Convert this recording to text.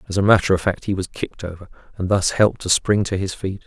As a matter of fact, he was kicked over, and thus helped to spring to his feet.